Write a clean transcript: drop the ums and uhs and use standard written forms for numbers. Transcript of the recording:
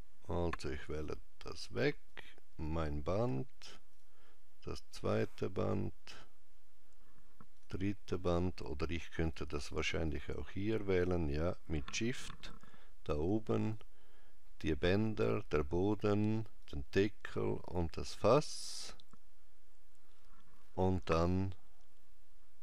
Also ich wähle das weg, mein Band, das zweite Band, dritte Band, oder ich könnte das wahrscheinlich auch hier wählen, ja, mit Shift, da oben, die Bänder, der Boden, den Deckel und das Fass und dann